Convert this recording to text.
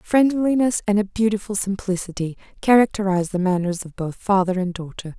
Friendliness and a beautiful simplicity characterize the manners of both father and daughter.